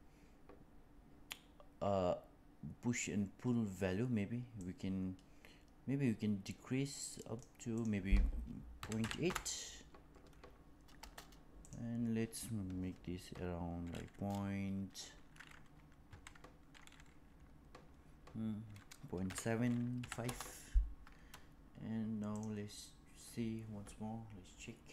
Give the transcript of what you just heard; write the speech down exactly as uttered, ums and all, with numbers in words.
uh, push and pull value. Maybe we can maybe we can decrease up to maybe zero point eight, and let's make this around like point hmm, zero point seven five. And now let's see once more, let's check.